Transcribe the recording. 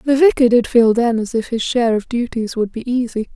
The vicar did feel then as if his share of duties would be easy.